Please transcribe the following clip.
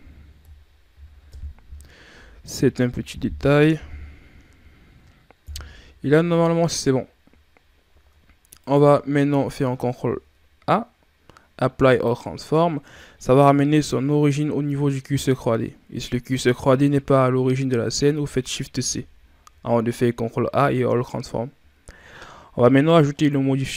C'est un petit détail. Et là, normalement, c'est bon. On va maintenant faire un CTRL A. Apply or Transform. Ça va ramener son origine au niveau du curseur 3D. Et si le curseur 3D n'est pas à l'origine de la scène, vous faites Shift C. Avant de faire CTRL A et All Transform. On va maintenant ajouter le modifier.